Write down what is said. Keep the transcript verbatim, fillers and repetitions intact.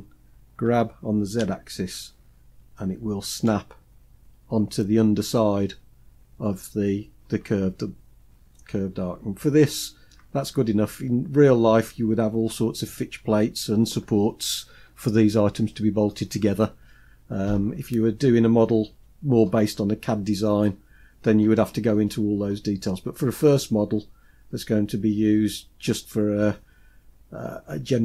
grab on the Z-axis and it will snap onto the underside of the, the curved, curved arc. And for this, that's good enough. In real life you would have all sorts of fitch plates and supports for these items to be bolted together. Um, if you were doing a model more based on a C A D design, then you would have to go into all those details. But for a first model that's going to be used just for a, a general